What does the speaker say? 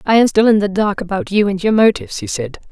"I am still in the dark about you and your motives," he said.